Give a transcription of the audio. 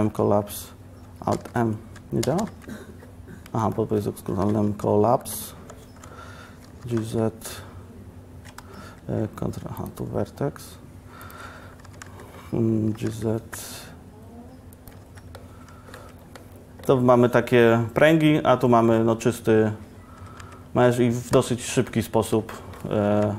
collapse Alt M ni działa? Aha, podpowiedź skrótem collapse GZ aha, tu vertex GZ. To mamy takie pręgi, a tu mamy no, czysty mesh i w dosyć szybki sposób